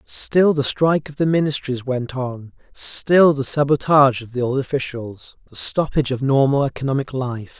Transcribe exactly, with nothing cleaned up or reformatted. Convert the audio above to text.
Still the strike of the ministries went on, still the sabotage of the old officials, the stoppage of normal economic life.